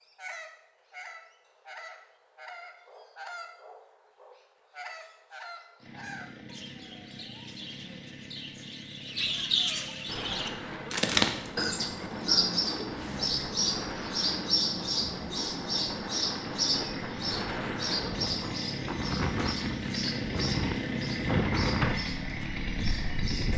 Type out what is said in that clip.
(no speech)